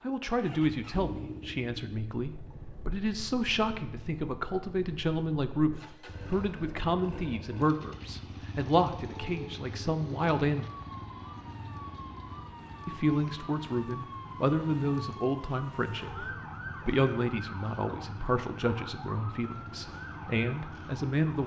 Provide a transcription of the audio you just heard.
"I will try to do as you tell me," she answered meekly, "but it is so shocking to think of a cultivated gentleman like Reuben herded with common thieves and murderers, and locked in a cage like some wild animal." My feelings towards Reuben other than those of old-time friendship, but young ladies are not always impartial judges of their own feelings, and, as a man of the